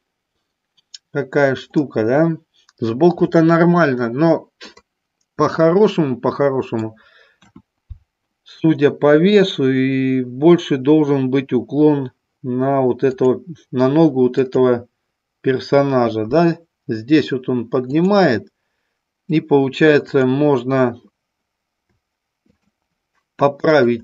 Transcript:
такая штука, да? Сбоку-то нормально, но по-хорошему, судя по весу, и больше должен быть уклон на вот этого, на ногу вот этого персонажа, да? Здесь вот он поднимает, и получается можно поправить